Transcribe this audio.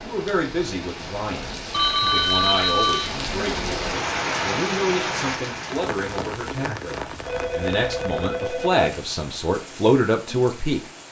We were very busy with Ryan, keeping one eye always on Grace, when we noticed something fluttering over her taffrail. In the next moment, a flag of some sort floated up to her peak.